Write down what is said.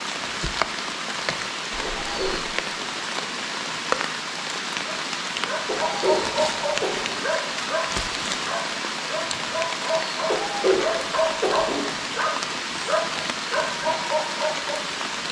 (no speech)